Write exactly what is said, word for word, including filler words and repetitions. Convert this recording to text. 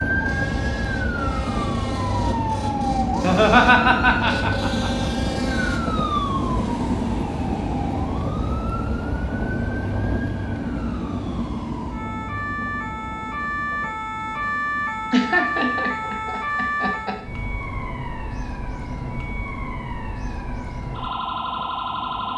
(no speech)